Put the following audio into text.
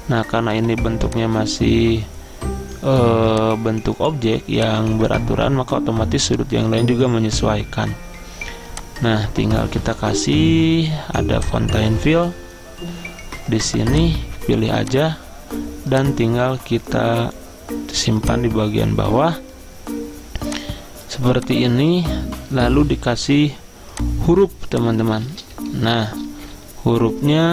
Nah, karena ini bentuknya masih bentuk objek yang beraturan, maka otomatis sudut yang lain juga menyesuaikan. Nah, tinggal kita kasih ada fountain fill di sini, pilih aja dan tinggal kita simpan di bagian bawah seperti ini, lalu dikasih huruf teman-teman. Nah, hurufnya